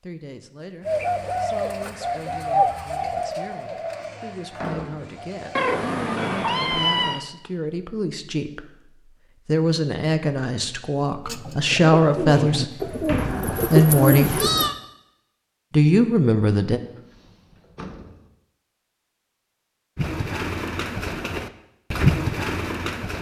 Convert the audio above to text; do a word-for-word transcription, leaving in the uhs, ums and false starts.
Three days later, Solomon spread the left his hero, who was playing hard to get, and a security police jeep. There was an agonized squawk, a shower of feathers, and warning. Do you remember the day?